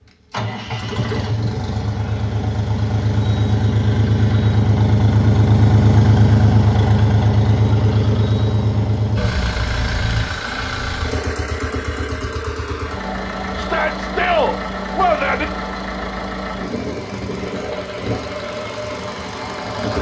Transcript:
(no speech)